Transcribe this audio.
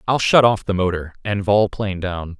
I'll shut off the motor and vol plane down.